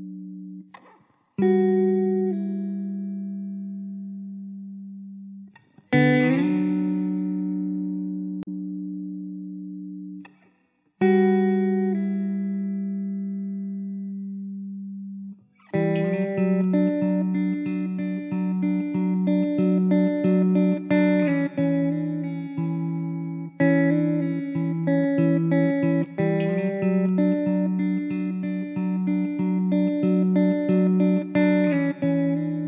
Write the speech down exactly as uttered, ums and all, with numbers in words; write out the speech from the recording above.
(no speech)